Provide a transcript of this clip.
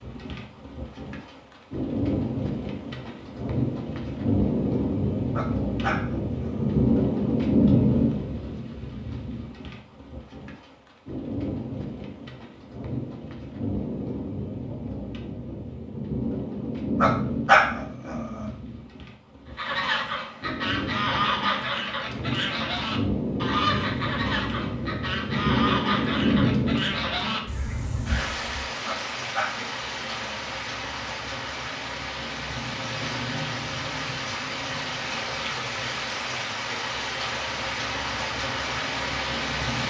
(no speech)